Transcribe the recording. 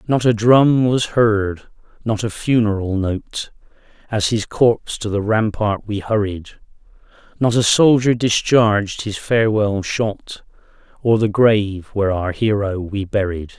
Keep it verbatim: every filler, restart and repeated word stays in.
Not a drum was heard, not a funeral note. As his corpse to the rampart we hurried. Not a soldier discharged his farewell shot, or the grave where our hero we buried.